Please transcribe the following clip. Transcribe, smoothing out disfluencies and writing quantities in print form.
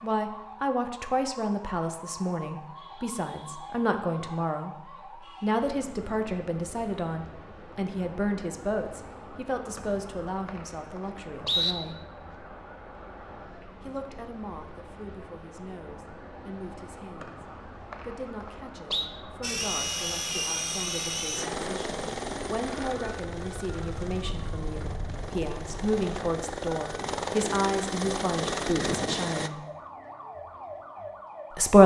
Why, I walked twice around the palace this morning. Besides, I'm not going tomorrow. Now that his departure had been decided on, and he had burned his boats, he felt disposed to allow himself the luxury of delay. He looked at a moth that flew before his nose, and moved his hands, but did not catch it, for the guards were left to outside of the case position. When can I reckon on receiving information from you? He asked, moving towards the door, his eyes and his varnished boots shining.